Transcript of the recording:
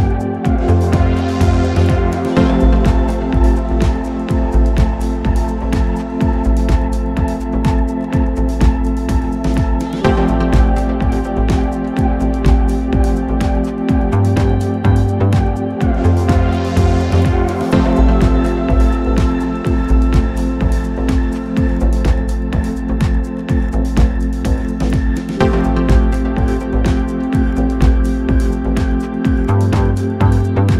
(no speech)